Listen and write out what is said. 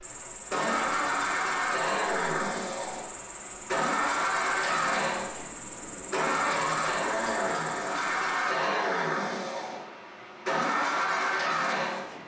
(no speech)